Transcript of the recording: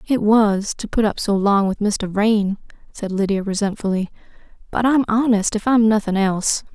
"It was, to put up so long with Mr. Vrain," said Lydia resentfully. "But I'm honest if I'm nothing else.